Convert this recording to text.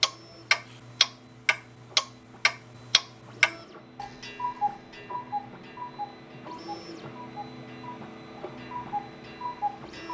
(no speech)